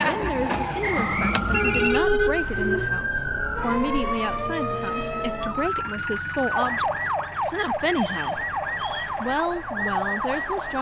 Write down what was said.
Then there is the singular fact that he did not break it in the house, or immediately outside the house, if to break it was his sole object. It's enough anyhow. Well, there's Lestrade